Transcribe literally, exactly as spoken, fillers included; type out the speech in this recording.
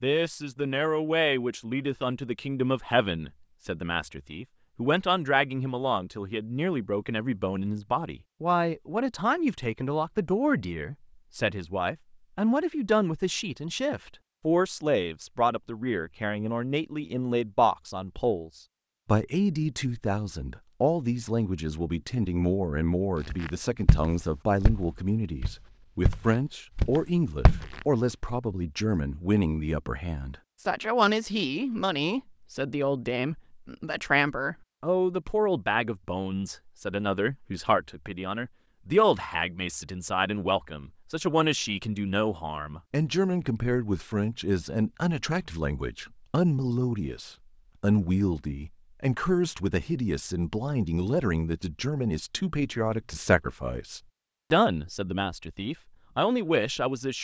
"This is the narrow way which leadeth unto the kingdom of heaven," said the Master Thief, who went on dragging him along till he had nearly broken every bone in his body. "Why, what a time you've taken to lock the door, dear!" said his wife. "And what have you done with the sheet and shift?" Four slaves brought up the rear carrying an ornately inlaid box on poles. "By A D two thousand, all these languages will be tending more and more to be the second tongues of bilingual communities, with French or English, or less probably German, winning the upper hand." "Such a one as he, Money," said the old dame, "the tramper." "Oh, the poor old bag of bones," said another, whose heart took pity on her. "The old hag may sit inside and welcome. Such a one as she can do no harm." "And German compared with French is an unattractive language, unmelodious, unwieldy, and cursed with a hideous and blinding lettering that the German is too patriotic to sacrifice." "Done," said the Master Thief. "I only wish I was as